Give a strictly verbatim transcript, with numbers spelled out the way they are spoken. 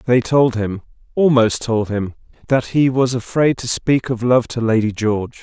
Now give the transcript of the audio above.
They told him, almost told him, that he was afraid to speak of love to Lady George.